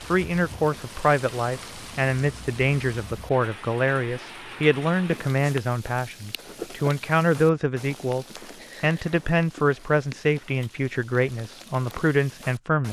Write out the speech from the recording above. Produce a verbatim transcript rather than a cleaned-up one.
free intercourse of private life, and amidst the dangers of the court of Galerius, he had learned to command his own passions, to encounter those of his equals, and to depend for his present safety and future greatness on the prudence and firmness